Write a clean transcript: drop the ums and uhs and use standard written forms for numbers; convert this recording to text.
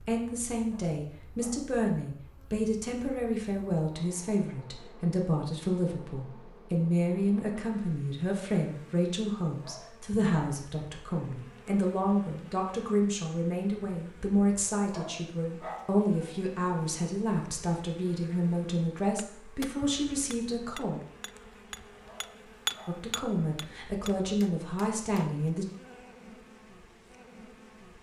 And the same day, Mr. Burnley bade a temporary farewell to his favourite and departed for Liverpool, and Marian accompanied her friend Rachel Holmes to the house of Dr. Combe. And the longer Dr. Grimshaw remained away, the more excited she grew. Only a few hours had elapsed after reading her note and address before she received a call. Dr. Coleman, a clergyman of high standing in the